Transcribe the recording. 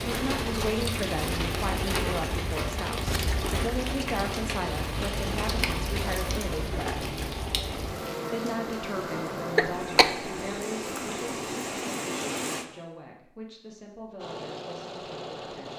Yvonne was waiting for them in the quietly interrupted Philip's house. The building was dark and silent, but the inhabitants retired early for bed. Did not deter him from indulging in various Joe Wegg, which the simple villagers listened to with attention.